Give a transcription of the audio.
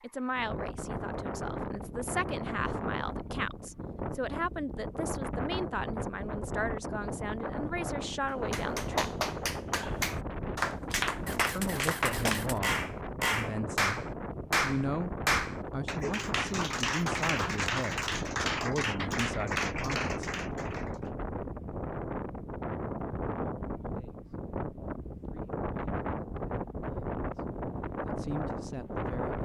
It's a mile race, he thought to himself, and it's the second half-mile that counts. So it happened that this was the main thought in his mind when the starter's gong sounded and the racers shot away down the track. Colonel looked at him long, and then said, "You know, I should like to see the inside of your head, more than the inside of your pockets." That seemed to set the very